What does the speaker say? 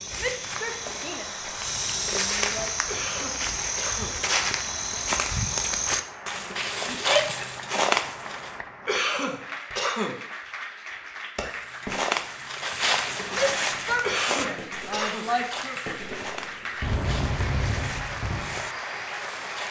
Mr. Penis. I'd like to...